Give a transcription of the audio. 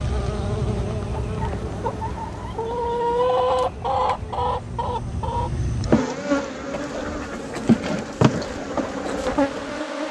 (no speech)